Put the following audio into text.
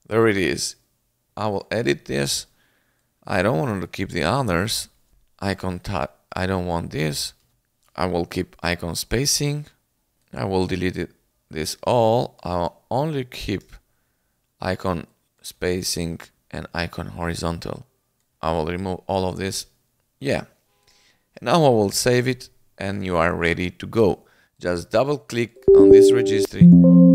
There it is. I will edit this. I don't want to keep the others. Icon type, I don't want this. I will keep icon spacing. I will delete this all. I'll only keep icon spacing and icon horizontal. I will remove all of this. Yeah. Now I will save it and you are ready to go. Just double click on this registry.